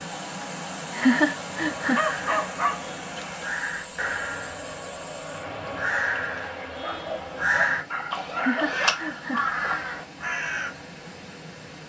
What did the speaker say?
(no speech)